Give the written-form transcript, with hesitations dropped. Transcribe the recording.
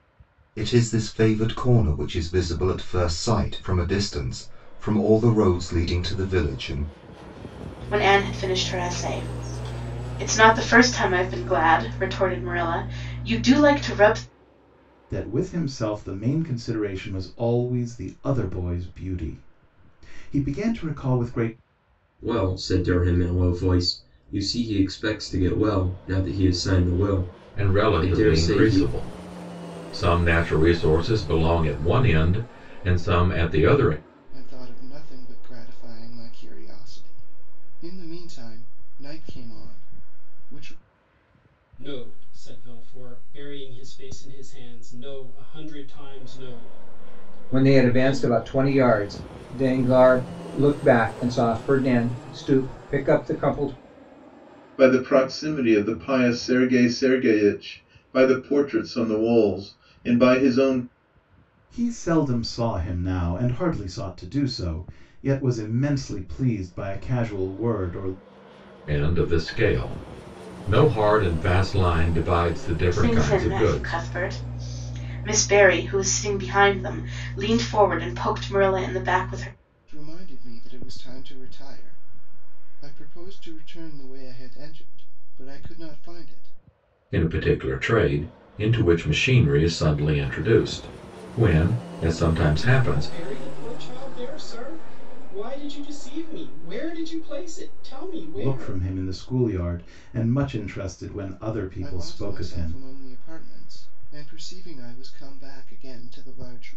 It is this favoured corner which is visible at first sight, from a distance, from all the roads leading to the village. And when Anne had finished her essay, "It's not the first time I've been glad," retorted Marilla. "You do like to rub—" That with himself the main consideration was always the other boy's beauty. He began to recall with great— "Well," said Durham in a low voice, "you see he expects to get well, now that he has signed the will. And relatively increasable. Some natural resources belong at one end, and some at the other end." I thought of nothing but gratifying my curiosity. In the meantime, night came on, which... "No," said Villefort, burying his face in his hands. "No, 100 times no." When they had advanced about 20 yards, Danglars looked back and saw Ferdinand stoop, pick up the crumpled... By the proximity of the pious Sergei Sergeyitch, by the portraits on the walls, and by his own... He seldom saw him now, and hardly sought to do so, yet was immensely pleased by a casual word or... And of the scale. No hard and fast line divides the different kinds of goods. Cuthbert. Miss Barry, who was sitting behind them, leaned forward and poked Marilla in the back with her... It reminded me that it was time to retire. I proposed to return the way I had entered, but I could not find it. In a particular trade, into which machinery is suddenly introduced. When, as sometimes happens... Barry, the poor child there, sir? Why did you deceive me? Where did you place it? Tell me where. Look from him in the schoolyard, and much interested when other people spoke of him. I lost myself among the apartments, and perceiving I was come back again to the large